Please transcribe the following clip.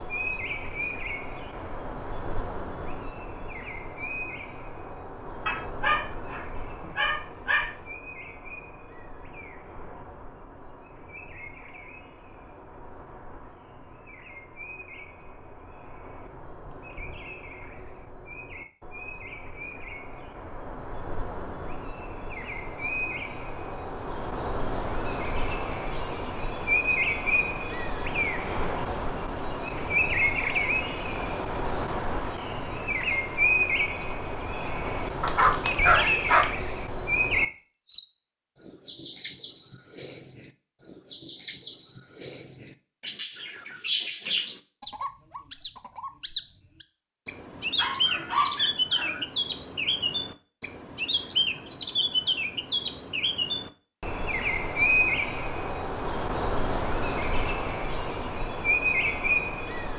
(no speech)